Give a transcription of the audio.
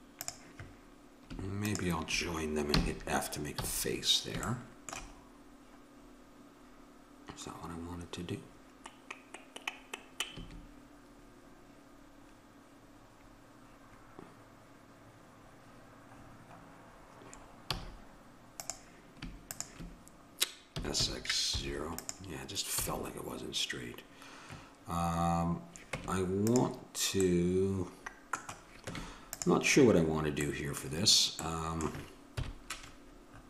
Maybe I'll join them and hit F to make a face there. Is that what I wanted to do? SX0. Yeah, it just felt like it wasn't straight. I want to... I'm not sure what I want to do here for this.